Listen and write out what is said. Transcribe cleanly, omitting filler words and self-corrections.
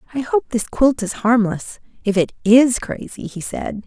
"I hope this quilt is harmless. If it is crazy," he said,